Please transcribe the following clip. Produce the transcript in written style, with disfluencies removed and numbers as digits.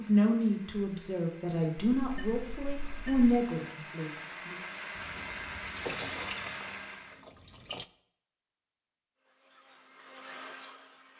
no need to observe that I do not wilfully or negligently